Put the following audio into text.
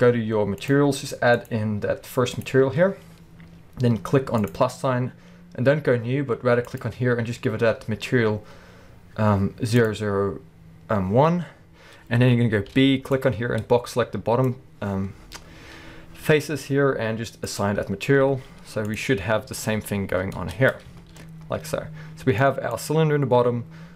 go to your materials, just add in that first material here, then click on the plus sign, and don't go new, but rather click on here and just give it that material 001, and then you're going to go B, click on here and box select the bottom faces here and just assign that material. So we should have the same thing going on here, like so. So we have our cylinder in the bottom,